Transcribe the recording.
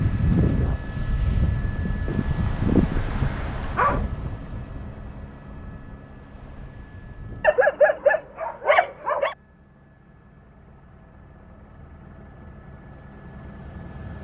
(no speech)